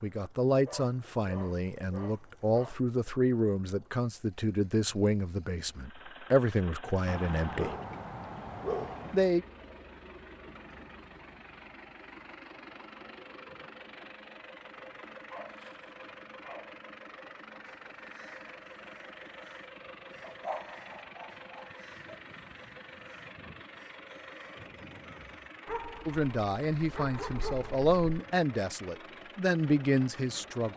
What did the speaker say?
We got the lights on finally and looked all through the 3 rooms that constituted this wing of the basement. Everything was quiet and empty. Children die and he finds himself alone and desolate. Then begins his struggle.